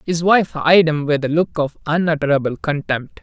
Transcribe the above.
His wife eyed him with a look of unutterable contempt.